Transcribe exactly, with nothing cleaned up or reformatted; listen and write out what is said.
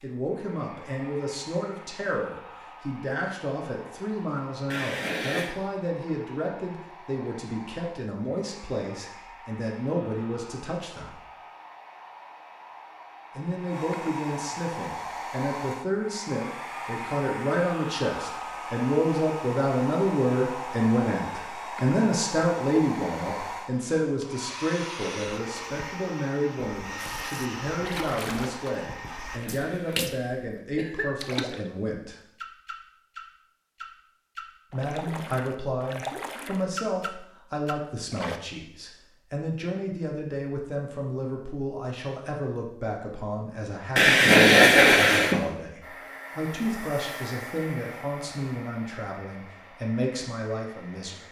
It woke him up, and with a snort of terror, he dashed off at three miles an hour and replied that he had directed they were to be kept in a moist place and that nobody was to touch them. And then they both began sniffing, and at the third sniff, they caught it right on the chest and rose up without another word and went out. And then a stout lady got up and said it was disgraceful that a respectable married woman should be harried about in this way, and gathered up a bag and eight parcels and went. Madam, I replied, for myself, I like the smell of cheese, and the journey the other day with them from Liverpool I shall ever look back upon as a happy holiday. My toothbrush is a thing that haunts me when I'm traveling and makes my life a misery.